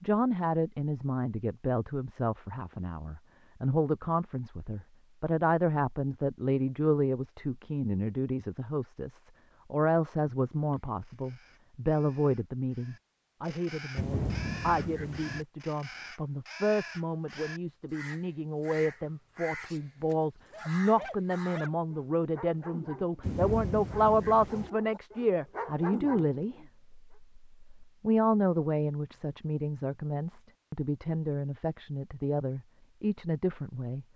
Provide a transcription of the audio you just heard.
John had it in his mind to get Bell to himself for half an hour, and hold a conference with her; but it either happened that Lady Julia was too keen in her duties as a hostess, or else, as was more possible, Bell avoided the meeting. "I hated them all. I did indeed, Mr. John, from the first moment when he used to be nigging away at them 4-3 balls, knocking them in among the rhododendrons as though there weren't no flower blossoms for next year. How do you do, Lily?" We all know the way in which such meetings are commenced. To be tender and affectionate to the other, each in a different way,